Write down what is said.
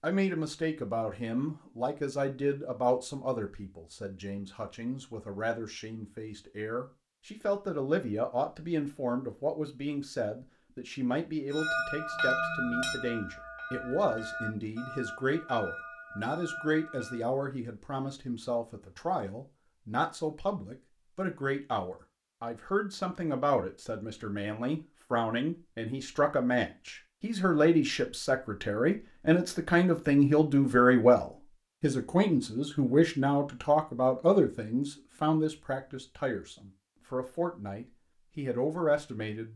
I made a mistake about him, like as I did about some other people, said James Hutchings with a rather shamefaced air. She felt that Olivia ought to be informed of what was being said, that she might be able to take steps to meet the danger. It was, indeed, his great hour, not as great as the hour he had promised himself at the trial, not so public, but a great hour. I've heard something about it, said Mr. Manley, frowning, and he struck a match. He's her ladyship's secretary, and it's the kind of thing he'll do very well. His acquaintances, who wished now to talk about other things, found this practice tiresome. For a fortnight, he had overestimated